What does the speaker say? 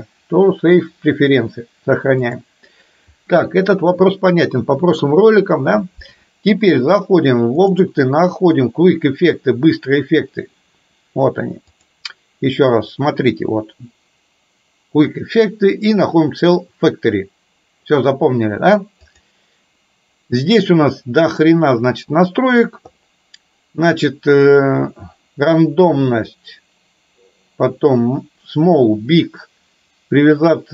то Save преференции сохраняем. Так, этот вопрос понятен по прошлым роликам, да? Теперь заходим в объекты, находим Quick эффекты, быстрые эффекты. Вот они. Еще раз, смотрите, вот. Quick эффекты и находим Cell Factory. Все запомнили, да? Здесь у нас до хрена, значит, настроек. Значит, рандомность. Потом Small, Big. Привязаться